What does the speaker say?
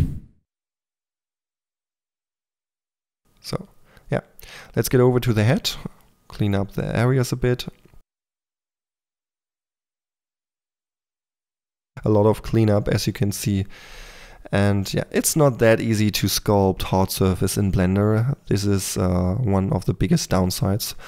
So yeah, let's get over to the head, clean up the areas a bit. A lot of cleanup, as you can see. And yeah, it's not that easy to sculpt hard surface in Blender. This is one of the biggest downsides